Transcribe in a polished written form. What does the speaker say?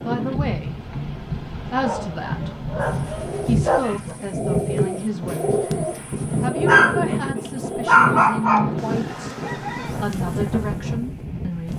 By the way, as to that, he spoke as though feeling his way. Have you ever had suspicions in quite another direction, Henry?